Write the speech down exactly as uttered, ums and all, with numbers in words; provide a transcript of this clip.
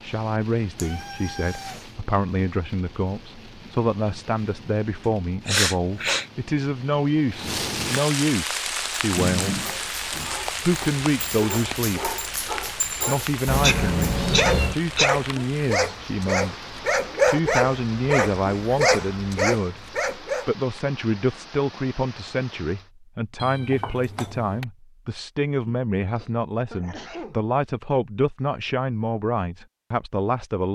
"Shall I raise thee," she said, apparently addressing the corpse, "so that thou standest there before me as of old?" "It is of no use, no use," she wailed. "Who can reach those who sleep? Not even I can reach. Two thousand years," she moaned. "Two thousand years have I wanted and endured. But though century doth still creep on to century, and time give place to time, the sting of memory hath not lessened. The light of hope doth not shine more bright. Perhaps the last of a